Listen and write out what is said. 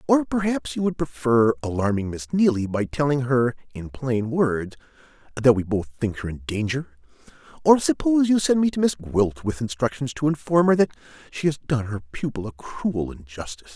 Or perhaps you would prefer alarming Miss Neely by telling her, in plain words, that we both think her in danger. Or suppose you send me to Miss Gwilt with instructions to inform her that she has done her pupil a cruel injustice.